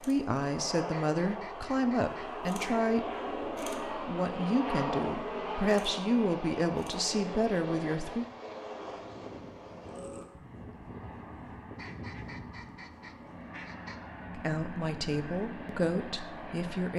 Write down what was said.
"Three Eyes," said the mother, "climb up and try what you can do. Perhaps you will be able to see better with your three." Out my table, goat, if you're